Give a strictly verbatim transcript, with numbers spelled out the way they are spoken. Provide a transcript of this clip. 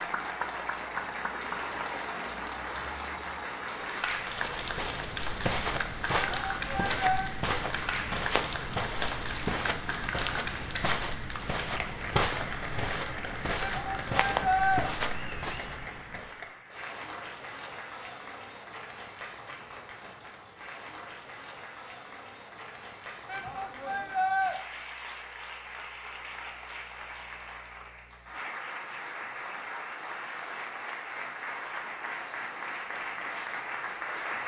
(no speech)